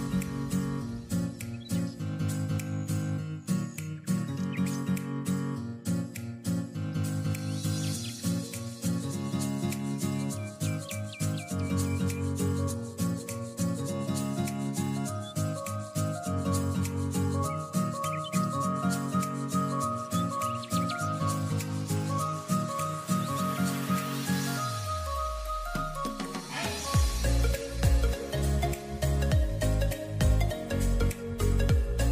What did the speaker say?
(no speech)